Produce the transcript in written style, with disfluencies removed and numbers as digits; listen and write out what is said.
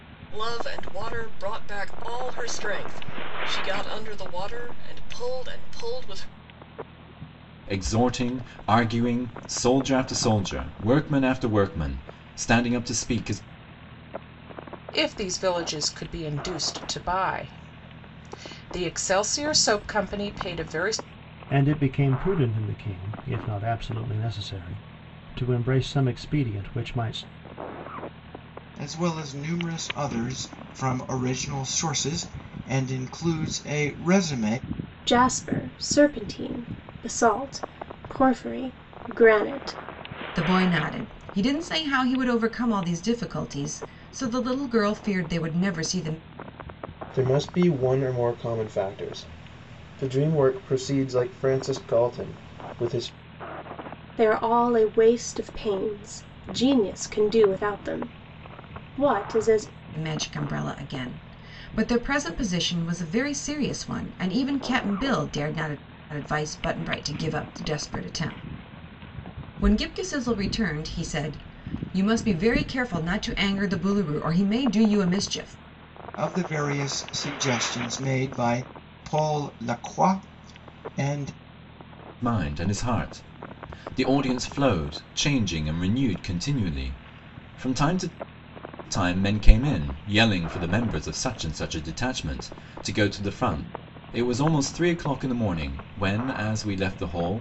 Love and Water brought back all her strength. She got under the water and pulled with her. Exhorting, arguing, soldier after soldier, workman after workman, standing up to speak as if these villages could be induced to buy. The Excelsior Soap Company paid a very... And it became prudent in the king, if not absolutely necessary, to embrace some expedient which might... as well as numerous others from original sources, and includes a resume... jasper, serpentine, basalt, porphyry, granite. The boy nodded. He didn't say how he would overcome all these difficulties, so the little girl feared they would never see them. There must be one or more common factors. The dream work proceeds like Francis Galton, with his... They are all a waste of pains. Genius can do without them. What is as... Magic umbrella again. But their present position was a very serious one, and even Captain Bill dared not advise Button-Bright to give up the desperate attempt. When Ghip-Ghisizzle returned, he said, "You must be very careful not to anger the Boolooroo, or he may do you a mischief." Of the various suggestions made by Paul Lacroix and mind and his heart, the audience flowed, changing and renewed continually. From time to time men came in, yelling for the members of such and such a detachment to go to the front. It was almost 3 o'clock in the morning when, as we left the hall,